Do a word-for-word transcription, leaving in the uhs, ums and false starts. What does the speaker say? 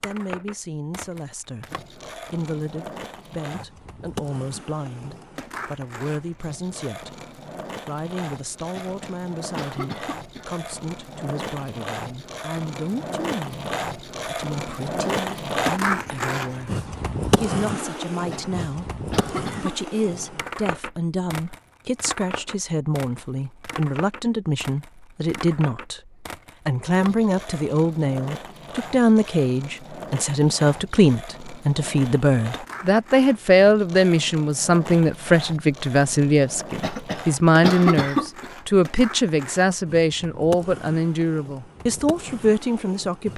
Then may be seen Sir Leicester, invalided, bent, and almost blind, but a worthy presence yet, riding with a stalwart man beside him, constant to his bridle rein. And don't you know that you're prettier than ever were? She's not such a mite now, but she is deaf and dumb. Kit scratched his head mournfully, in reluctant admission that it did not, and clambering up to the old nail, took down the cage and set himself to clean it and to feed the bird. That they had failed of their mission was something that fretted Victor Vassilyevsky, his mind and nerves, to a pitch of exacerbation all but unendurable. His thoughts reverting from this occupation